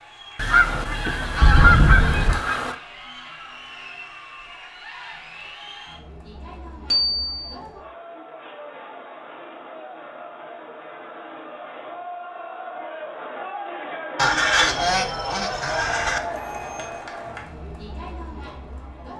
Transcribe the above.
(no speech)